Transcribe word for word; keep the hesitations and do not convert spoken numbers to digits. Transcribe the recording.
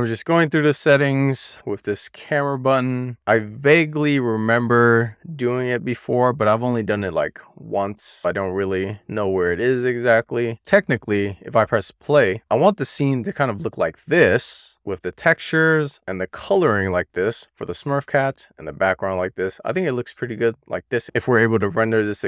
We're just going through the settings with this camera button. I vaguely remember doing it before, but I've only done it like once. I don't really know where it is exactly. Technically, if I press play, I want the scene to kind of look like this, with the textures and the coloring like this for the Smurf cats and the background like this. I think it looks pretty good like this if we're able to render this